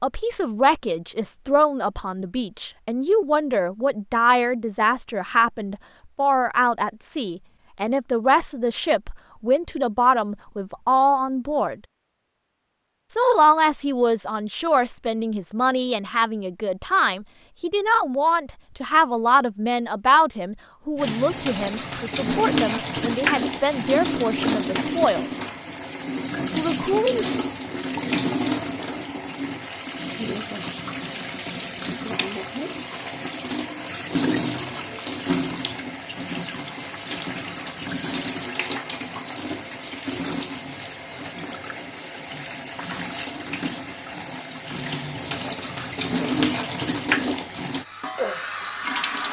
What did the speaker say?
A piece of wreckage is thrown upon the beach, and you wonder what dire disaster happened far out at sea, and if the rest of the ship went to the bottom with all on board. So long as he was on shore spending his money and having a good time, he did not want to have a lot of men about him who would look to him to support them when they had spent their portion of the spoil.